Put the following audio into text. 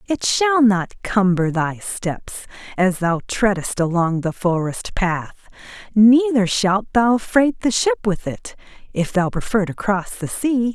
It shall not cumber thy steps, as thou treadest along the forest path. Neither shalt thou freight the ship with it, if thou prefer to cross the sea.